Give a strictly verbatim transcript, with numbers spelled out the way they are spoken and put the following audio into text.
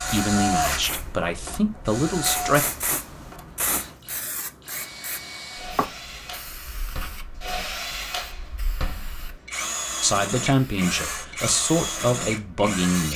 evenly matched, but I think the little stripe... Inside the championship, a sort of a bugging